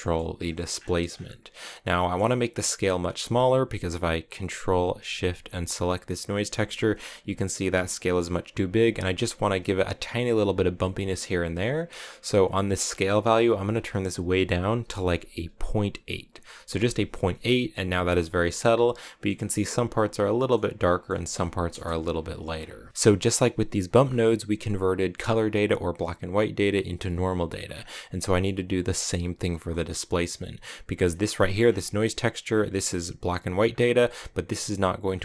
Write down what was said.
control the displacement. Now I want to make the scale much smaller because if I control shift and select this noise texture, you can see that scale is much too big, and I just want to give it a tiny little bit of bumpiness here and there. So on this scale value, I'm going to turn this way down to like a 0.8. So just a 0.8, and now that is very subtle, but you can see some parts are a little bit darker and some parts are a little bit lighter. So just like with these bump nodes, we converted color data or black and white data into normal data. And so I need to do the same thing for the displacement, because this right here, this noise texture, this is black and white data, but this is not going to